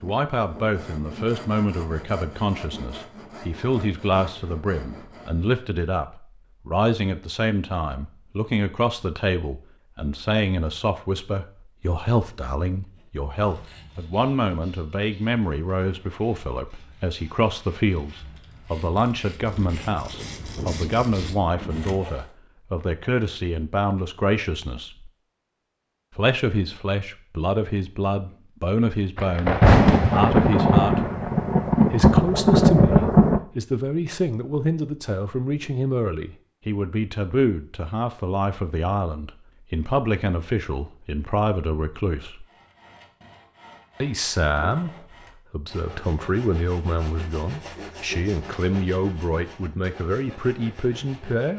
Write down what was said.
To wipe out both in the first moment of recovered consciousness, he filled his glass to the brim and lifted it up, rising at the same time, looking across the table and saying in a soft whisper, "Your health, darling, your health." At one moment a vague memory rose before Philip, as he crossed the fields, of the lunch at Government House, of the Governor's wife and daughter, of their courtesy and boundless graciousness. Flesh of his flesh, blood of his blood, bone of his bone, heart of his heart. His closeness to me is the very thing that will hinder the tale from reaching him early. He would be tabooed to half the life of the island, in public an official, in private a recluse. "Hey, Sam," observed Humphrey when the old man was gone, "she and Clym Yeobright would make a very pretty pigeon pair."